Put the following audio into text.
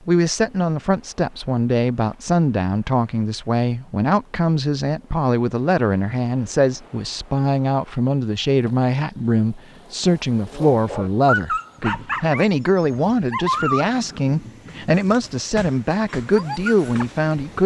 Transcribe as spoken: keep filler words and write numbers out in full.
We was settin' on the front steps one day about sundown talking this way, when out comes his Aunt Polly with a letter in her hand and says, was spying out from under the shade of my hat brim, searching the floor for leather. Could have any girl he wanted just for the asking, and it must have set him back a good deal when he found he couldn't